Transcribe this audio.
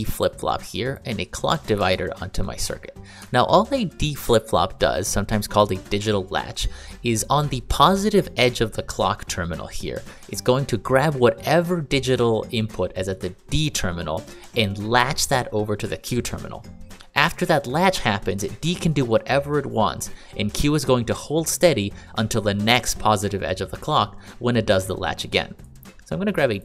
flip-flop here and a clock divider onto my circuit. Now all a D flip-flop does, sometimes called a digital latch, is on the positive edge of the clock terminal here, it's going to grab whatever digital input is at the D terminal and latch that over to the Q terminal. After that latch happens, D can do whatever it wants, and Q is going to hold steady until the next positive edge of the clock when it does the latch again. So I'm going to grab a